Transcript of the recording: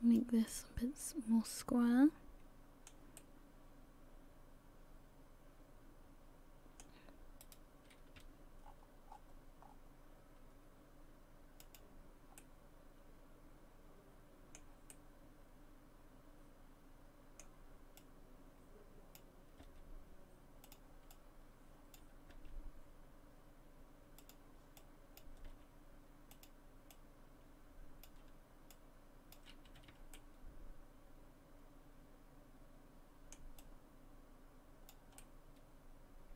Make this a bit more square.